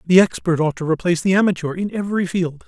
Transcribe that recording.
The expert ought to replace the amateur in every field.